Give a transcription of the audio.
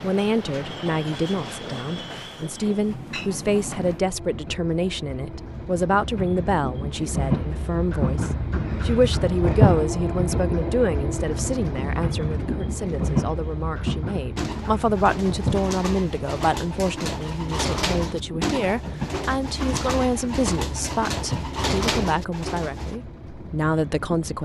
When they entered, Maggie did not sit down, and Stephen, whose face had a desperate determination in it, was about to ring the bell when she said, in a firm voice, she wished that he would go as he had once spoken of doing, instead of sitting there answering with curt sentences all the remarks she made. "My father brought me to the door not a minute ago, but unfortunately he was so told that you were here, and he has gone away on some business, but he will come back almost directly." Now that the consequence